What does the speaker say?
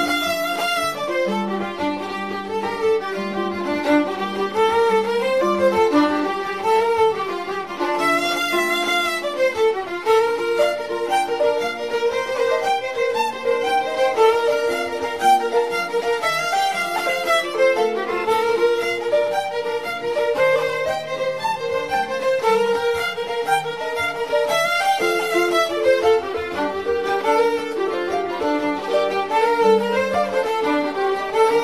(no speech)